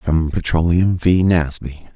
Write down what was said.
from Petroleum v. Nasby.